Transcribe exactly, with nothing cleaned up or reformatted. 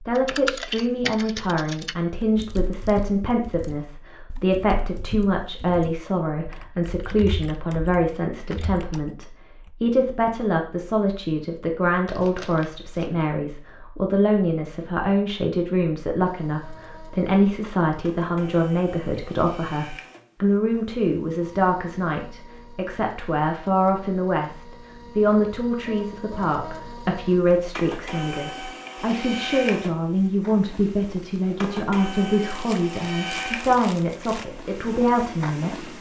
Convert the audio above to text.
Delicate, dreamy and retiring, and tinged with a certain pensiveness, the effect of too much early sorrow and seclusion upon a very sensitive temperament, Edith better loved the solitude of the grand old forest of Saint Mary's, or the loneliness of her own shaded rooms at Luckenough, than any society the humdrum neighbourhood could offer her. And the room, too, was as dark as night, except where, far off in the west, beyond the tall trees of the park, a few red streaks lingered. I feel sure, darling, you want to be better till I get you out of this horrid air. It's dying in its socket. It will be out in a minute.